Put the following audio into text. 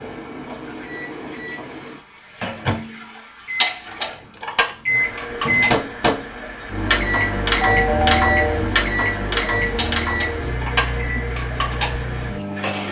(no speech)